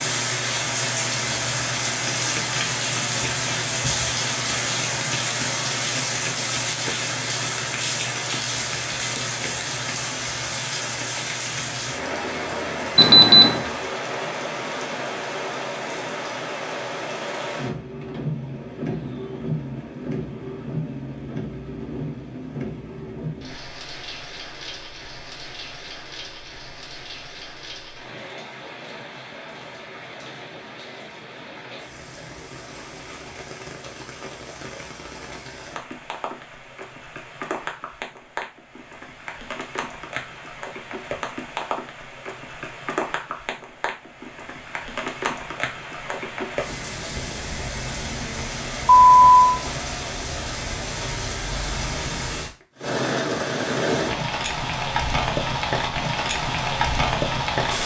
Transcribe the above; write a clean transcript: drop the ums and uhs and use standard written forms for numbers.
(no speech)